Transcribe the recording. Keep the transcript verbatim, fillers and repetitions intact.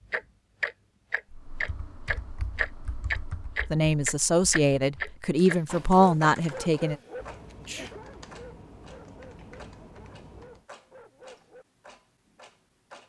The name is associated, could even for Paul not have taken it.